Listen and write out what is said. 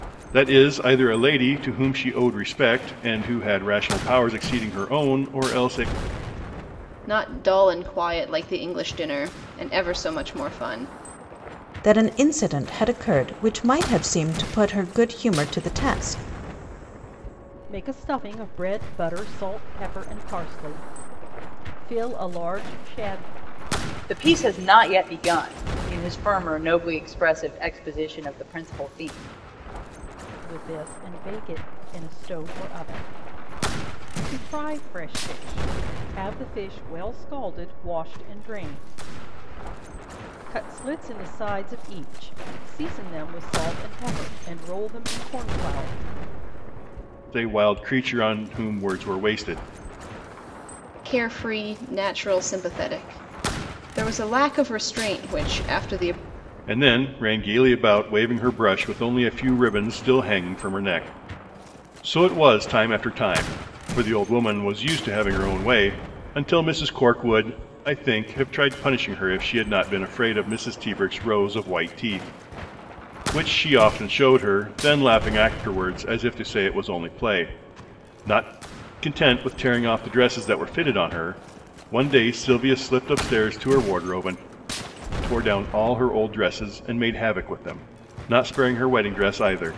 That is, either a lady to whom she owed respect, and who had rational powers exceeding her own, or else a... Not dull and quiet like the English dinner, and ever so much more fun. That an incident had occurred which might have seemed to put her good humor to the test. Make a stuffing of bread, butter, salt, pepper, and parsley. Fill a large shad. The piece has not yet begun, in his firmer, nobly expressive exposition of the principal theme. With this, and bake it in a stove or oven. To fry fresh fish, have the fish well scalded, washed, and drained. Cut slits in the sides of each, season them with salt and pepper, and roll them in corn flour. A wild creature on whom words were wasted. Carefree, natural, sympathetic. There was a lack of restraint which, after the... And then ran gaily about, waving her brush with only a few ribbons still hanging from her neck. So it was time after time, for the old woman was used to having her own way, until Mrs. Cork would, I think, have tried punishing her if she had not been afraid of Mrs. Tebrick's rows of white teeth, which she often showed her, then laughing afterwards as if to say it was only play. Not content with tearing off the dresses that were fitted on her, one day Sylvia slipped upstairs to her wardrobe and tore down all her old dresses and made havoc with them, not sparing her wedding dress either.